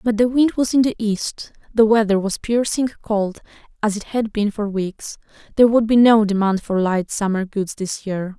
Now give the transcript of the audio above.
But the wind was in the east, the weather was piercing cold, as it had been for weeks. There would be no demand for light summer goods this year.